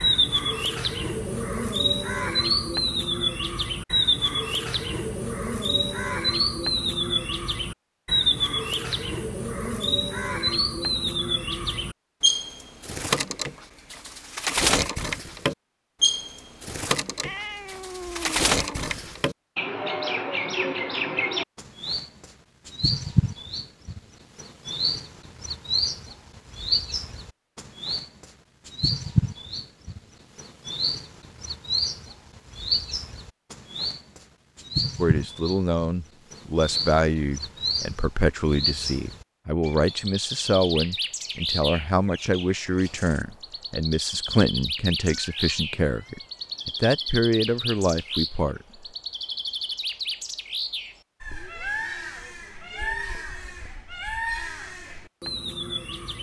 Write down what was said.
For it is little known, less valued, and perpetually deceived. I will write to Mrs. Selwyn and tell her how much I wish your return, and Mrs. Clinton can take sufficient care of it. At that period of her life we part.